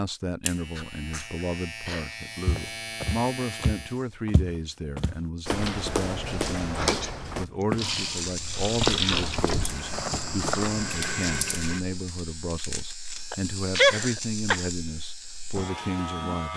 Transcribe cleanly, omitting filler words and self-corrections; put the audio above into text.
Past that interval in his beloved park at Louvre, Marlborough spent 2 or 3 days there and was then dispatched to Flanders with orders to collect all the English forces who formed a camp in the neighborhood of Brussels and to have everything in readiness for the king's arrival.